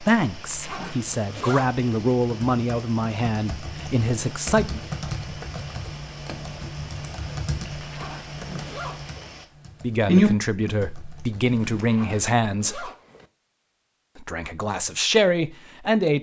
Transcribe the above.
"Thanks," he said, grabbing the roll of money out of my hand in his excitement, began the contributor, beginning to wring his hands, drank a glass of sherry, and ate